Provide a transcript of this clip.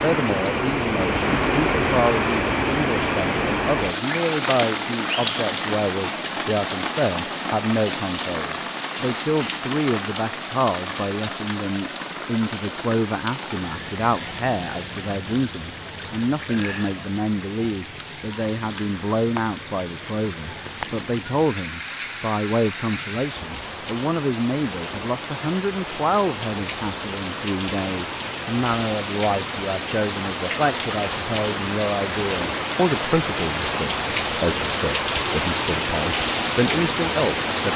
Furthermore, these emotions, insofar as we distinguish them from others merely by the objects wherewith they are concerned, have no control. They killed 3 of the best cars by letting them into the Clover aftermath without care as to their drinking, and nothing would make the men believe that they had been blown out by the Clover. But they told him, by way of consolation, that one of his neighbours had lost 112 head of cattle in 3 days. The manner of life you have chosen is reflected, I suppose, in your idea. All the principles, as you said, that he stood upon, than anything else that